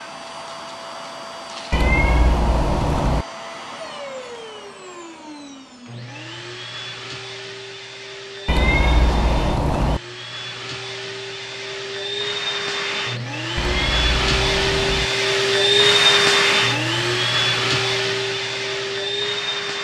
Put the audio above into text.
(no speech)